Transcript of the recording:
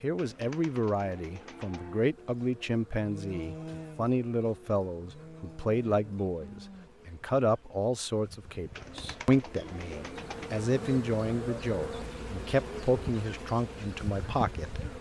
Here was every variety, from the great ugly chimpanzee to funny little fellows who played like boys and cut up all sorts of capers, winked at me as if enjoying the joke, and kept poking his trunk into my pocket